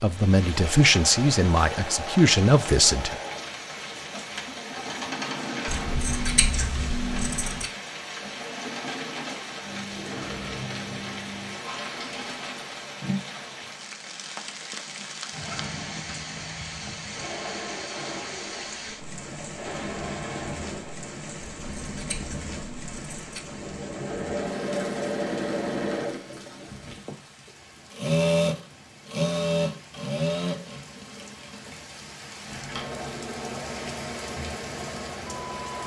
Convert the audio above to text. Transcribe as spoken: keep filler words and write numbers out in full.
of the many deficiencies in my execution of this intent.